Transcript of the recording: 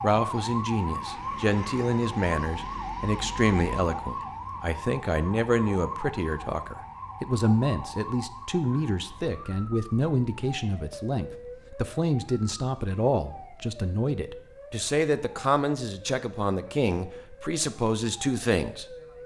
Ralph was ingenious, genteel in his manners, and extremely eloquent. I think I never knew a prettier talker. It was immense, at least 2 meters thick, and with no indication of its length. The flames didn't stop it at all, just annoyed it. To say that the Commons is a check upon the king presupposes 2 things.